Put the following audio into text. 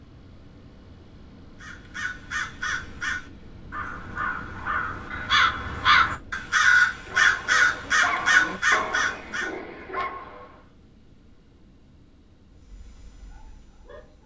(no speech)